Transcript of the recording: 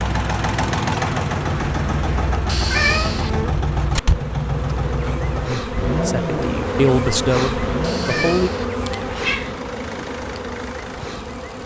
Secondly, fuel bestowed. The holy